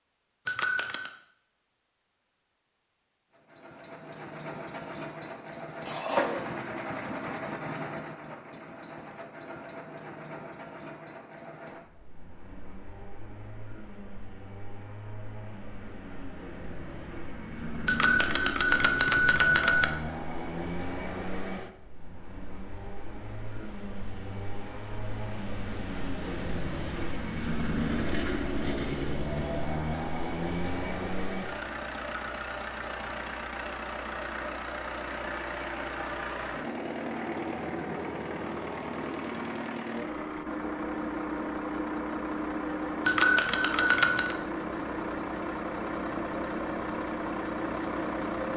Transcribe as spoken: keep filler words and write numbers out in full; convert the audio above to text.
(no speech)